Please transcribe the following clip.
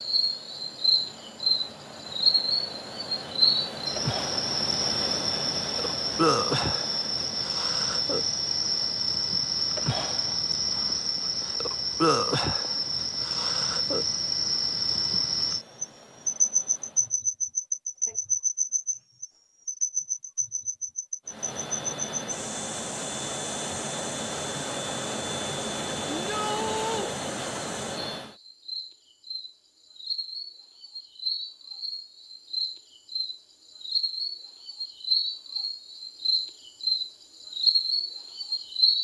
(no speech)